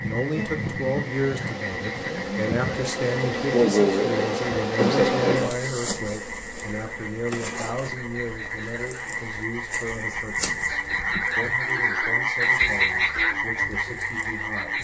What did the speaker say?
It only took 12 years to build it, and after standing 56 years, it remained a standby earthquake, and after nearly 1,000 years, the metal was used for other purposes. 427 columns, which were 60 feet high.